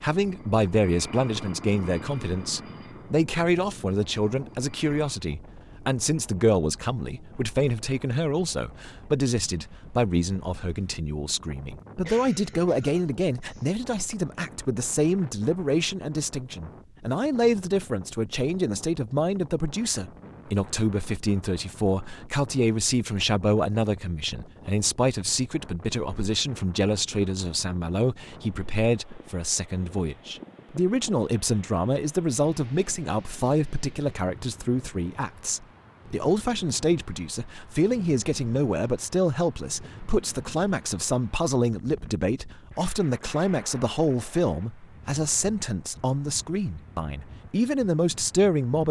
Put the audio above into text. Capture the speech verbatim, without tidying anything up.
Having, by various blandishments, gained their confidence, they carried off one of the children as a curiosity, and since the girl was comely, would fain have taken her also, but desisted by reason of her continual screaming. But though I did go again and again, never did I see them act with the same deliberation and distinction, and I lay the difference to a change in the state of mind of the producer. In October fifteen thirty-four, Cartier received from Chabot another commission, and in spite of secret but bitter opposition from jealous traders of Saint-Malo, he prepared for a second voyage. The original Ibsen drama is the result of mixing up five particular characters through three acts. The old-fashioned stage producer, feeling he is getting nowhere but still helpless, puts the climax of some puzzling lip debate, often the climax of the whole film, as a sentence on the screen line. Even in the most stirring mob